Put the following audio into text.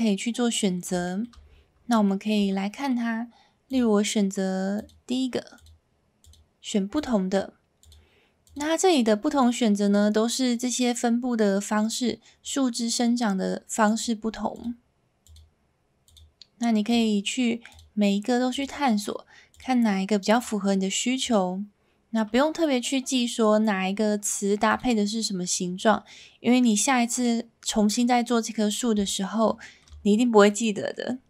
可以去做选择。那我们可以来看它，例如我选择第一个，选不同的。那这里的不同选择呢，都是这些分布的方式，树枝生长的方式不同。那你可以去每一个都去探索，看哪一个比较符合你的需求。那不用特别去记说哪一个词搭配的是什么形状，因为你下一次重新再做这棵树的时候，你一定不会记得的。